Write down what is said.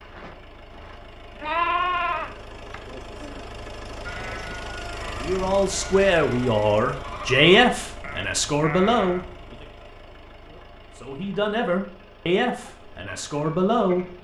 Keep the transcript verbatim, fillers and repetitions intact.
We're all square, we are. J F, and a score below. So he done ever. A F, and a score below.